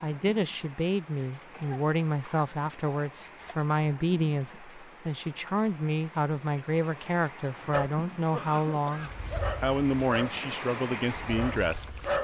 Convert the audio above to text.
I did as she bade me, rewarding myself afterwards for my obedience, and she charmed me out of my graver character for I don't know how long. How in the morning she struggled against being dressed,